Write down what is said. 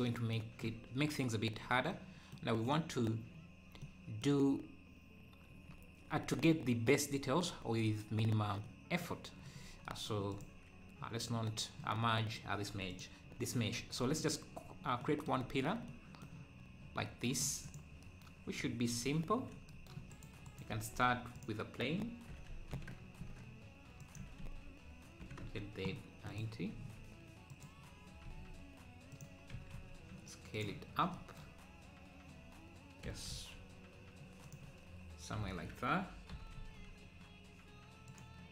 going to make things a bit harder. Now we want to do to get the best details with minimum effort. So let's not merge this mesh. So let's just create one pillar like this, which should be simple. You can start with a plane, get the 90, scale it up, yes, somewhere like that.